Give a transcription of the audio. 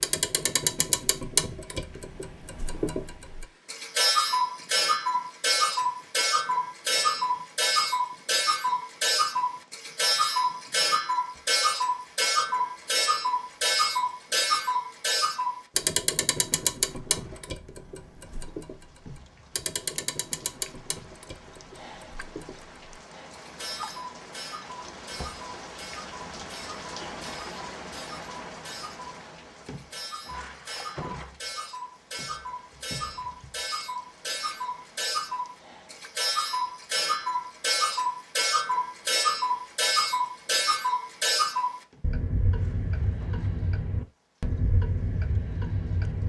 (no speech)